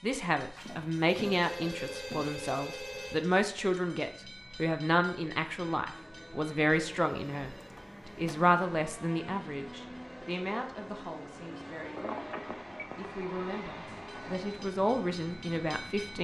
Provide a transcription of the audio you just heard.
This habit of making out interests for themselves that most children get, who have none in actual life, was very strong in her, is rather less than the average. The amount of the whole seems very great, if we remember that it was all written in about 15